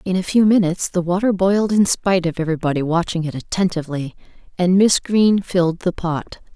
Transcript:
In a few minutes, the water boiled in spite of everybody watching it attentively, and Miss Green filled the pot.